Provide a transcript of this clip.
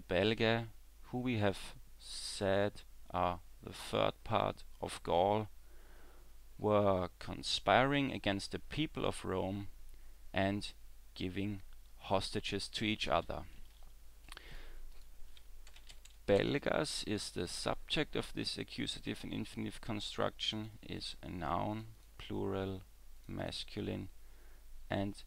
Belgae, who we have said are the third part of Gaul, were conspiring against the people of Rome and giving hostages to each other. Belgas is the subject of this accusative and infinitive construction, is a noun, plural, masculine, and